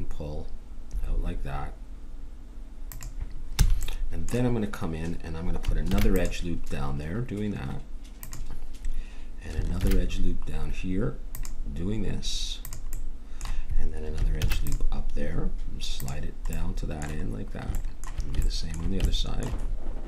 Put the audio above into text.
pull out like that. And then I'm going to come in and I'm going to put another edge loop down there, doing that. And another edge loop down here, doing this. And then another edge loop up there. And slide it down to that end like that. And do the same on the other side.